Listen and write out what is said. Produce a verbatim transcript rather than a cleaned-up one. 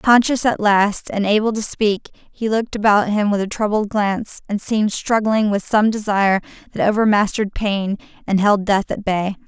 Conscious at last, and able to speak, he looked about him with a troubled glance, and seemed struggling with some desire that overmastered pain and held death at bay.